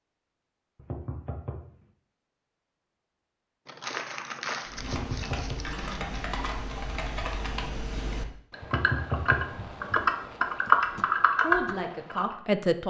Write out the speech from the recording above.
Crowed like a cock at the